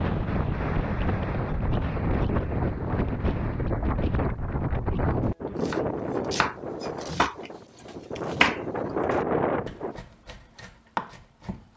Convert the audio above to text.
(no speech)